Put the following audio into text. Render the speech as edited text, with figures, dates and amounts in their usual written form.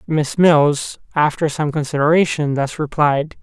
Miss Mills, after some consideration, thus replied,